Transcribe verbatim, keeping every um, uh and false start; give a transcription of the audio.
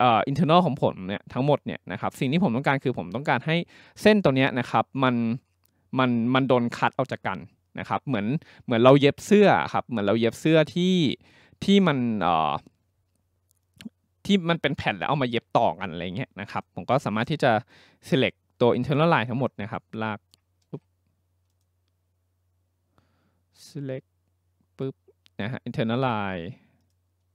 เอ่อ internal ของผมเนี่ยทั้งหมดเนี่ยนะครับสิ่งที่ผมต้องการคือผมต้องการให้เส้นตัวเนี้ยนะครับมันมันมันโดนคัดออกจากกันนะครับเหมือนเหมือนเราเย็บเสื้อครับเหมือนเราเย็บเสื้อที่ที่มันเอ่อที่มันเป็นแผ่นแล้วเอามาเย็บต่อกันอะไรเงี้ยนะครับผมก็สามารถที่จะ select ตัว internal line ทั้งหมดนะครับลากปุ๊บ select ปุ๊บนะฮะ internal line